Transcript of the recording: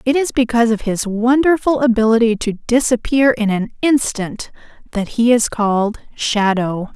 It is because of his wonderful ability to disappear in an instant that he is called Shadow.